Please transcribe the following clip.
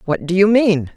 What do you mean?